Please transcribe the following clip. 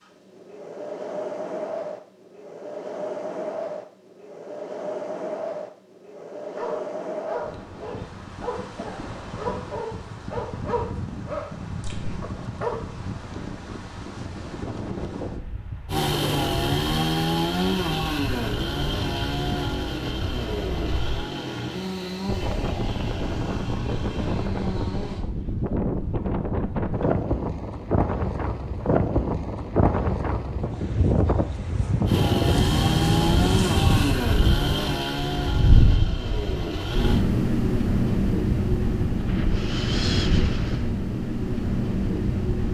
(no speech)